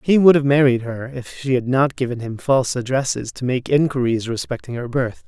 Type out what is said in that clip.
He would have married her if she had not given him false addresses to make inquiries respecting her birth.